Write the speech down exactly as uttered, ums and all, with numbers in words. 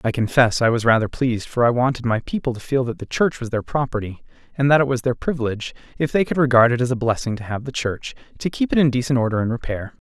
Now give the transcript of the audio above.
I confess I was rather pleased, for I wanted my people to feel that the church was their property, and that it was their privilege, if they could regard it as a blessing to have the church, to keep it in decent order and repair.